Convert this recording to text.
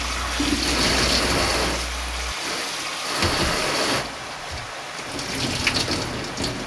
(no speech)